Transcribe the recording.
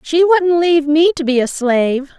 She wouldn't leave me to be a slave.